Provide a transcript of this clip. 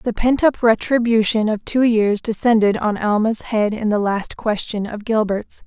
The pent-up retribution of 2 years descended on Alma's head in the last question of Gilbert's.